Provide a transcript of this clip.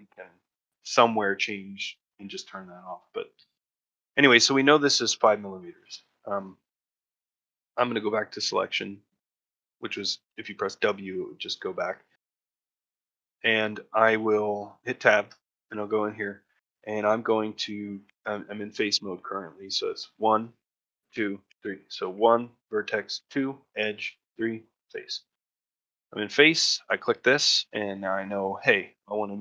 can somewhere change and just turn that off. But anyway, so we know this is 5 millimeters. I'm going to go back to selection, which was, if you press W, it would just go back. And I will hit tab, and I'll go in here, and I'm going to, I'm in face mode currently, so it's 1, 2, 3. So 1, vertex, 2, edge, 3, face. I'm in face, I click this, and now I know, hey, I want to